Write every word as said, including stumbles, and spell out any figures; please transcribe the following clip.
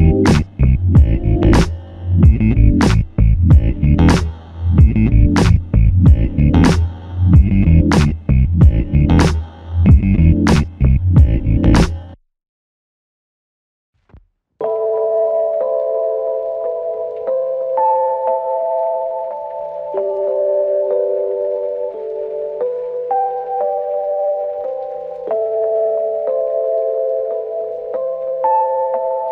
(no speech)